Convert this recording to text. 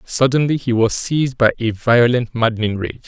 Suddenly he was seized by a violent, maddening rage.